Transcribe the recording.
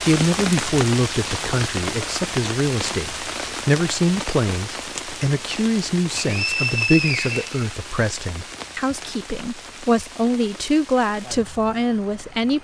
He had never before looked at the country except as real estate, never seen the plains, and a curious new sense of the bigness of the earth oppressed him. Housekeeping was only too glad to fall in with any